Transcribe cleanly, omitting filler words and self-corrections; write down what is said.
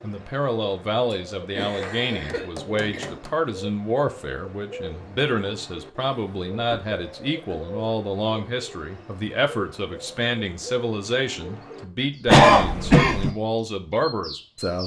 In the parallel valleys of the Alleghenies was waged a partisan warfare which in bitterness has probably not had its equal in all the long history of the efforts of expanding civilization to beat down the encircling walls of barbarism.